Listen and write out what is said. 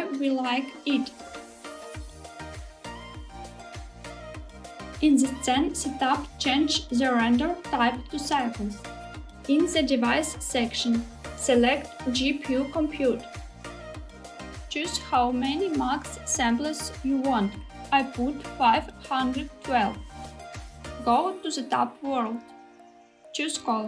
we like it. In this scene, setup change the render type to cycles. In the device section, select GPU compute. Choose how many max samples you want. I put 512. Go to the tab World. Choose color.